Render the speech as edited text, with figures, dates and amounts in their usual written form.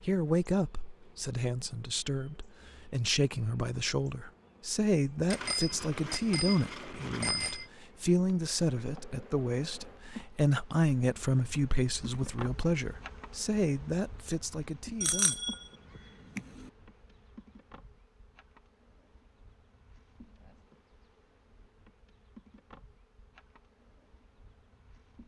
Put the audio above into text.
"Here, wake up," said Hansen, disturbed, and shaking her by the shoulder. "Say, that fits like a T, don't it?" he remarked, feeling the set of it at the waist and eyeing it from a few paces with real pleasure. "Say, that fits like a T, don't it?"